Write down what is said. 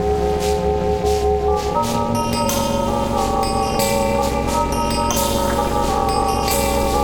(no speech)